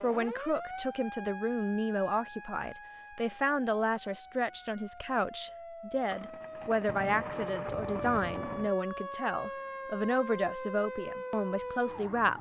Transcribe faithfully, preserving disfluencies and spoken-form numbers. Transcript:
For when Crook took him to the room Nemo occupied, they found the latter stretched on his couch, dead, whether by accident or design, no one could tell, of an overdose of opium. His form was closely wrapped